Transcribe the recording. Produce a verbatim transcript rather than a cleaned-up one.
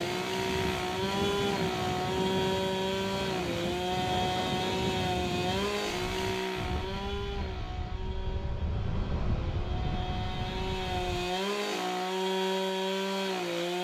(no speech)